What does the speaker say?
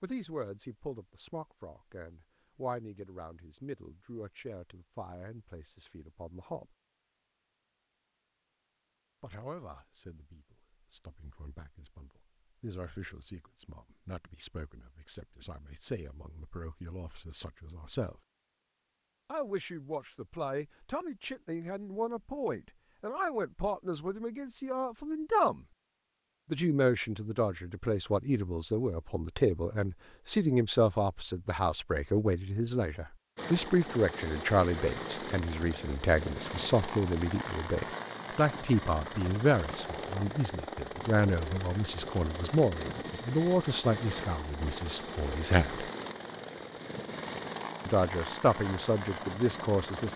With these words he pulled up the smock-frock, and, winding it round his middle, drew a chair to the fire and placed his feet upon the hob. "But, however," said the Beagle, stopping to unpack his bundle, "these are official secrets, ma'am, not to be spoken of, except, as I may say, among the parochial officers such as ourselves." "I wish you'd watched the play. Tommy Chitling hadn't won a point, and I went partners with him against the Artful and Dumb." The Jew motioned to the Dodger to place what eatables there were upon the table, and, seating himself opposite the housebreaker, waited his leisure. This brief direction to Charlie Bates and his recent antagonist was softly and immediately obeyed. The black teapot, being very small and easily filled, ran over while Mrs. Corney was more easy, and the water slightly scalded Mrs. Corney's hand. The Dodger, stopping the subject of discourse as Mr.